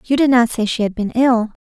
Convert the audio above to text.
You did not say she had been ill.